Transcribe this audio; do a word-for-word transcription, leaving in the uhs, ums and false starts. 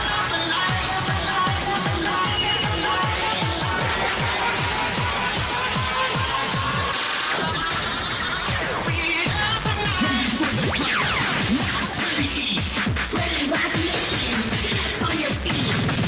(no speech)